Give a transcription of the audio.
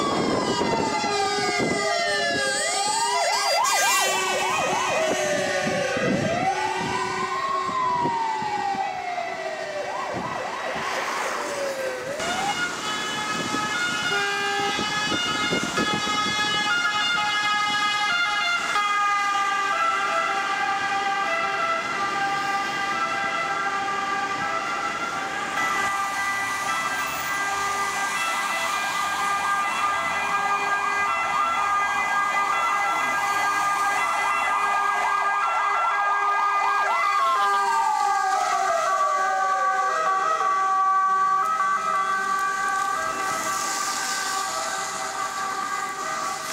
(no speech)